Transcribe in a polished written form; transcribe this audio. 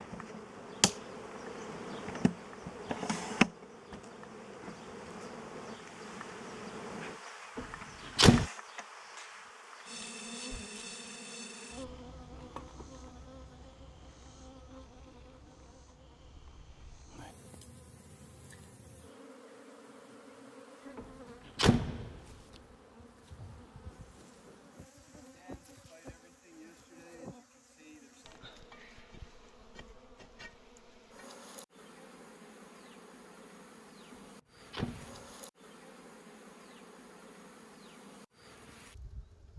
(no speech)